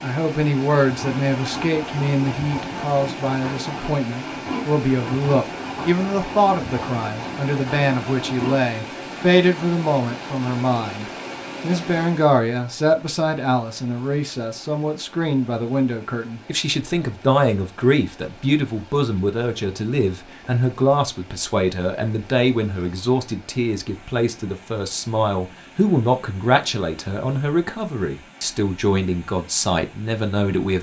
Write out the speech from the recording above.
I hope any words that may have escaped me in the heat caused by a disappointment will be overlooked. Even the thought of the crime, under the ban of which he lay, faded for the moment from her mind. Miss Berengaria sat beside Alice in a recess somewhat screened by the window curtain. If she should think of dying of grief, that beautiful bosom would urge her to live, and her glass would persuade her, and the day when her exhausted tears give place to the first smile, who will not congratulate her on her recovery? Still joined in God's sight, never know that we have